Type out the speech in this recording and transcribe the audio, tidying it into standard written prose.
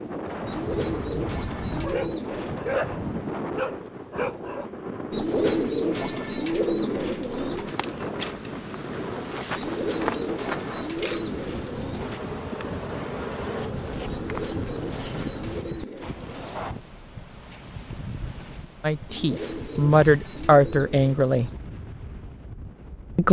My teeth, muttered Arthur angrily.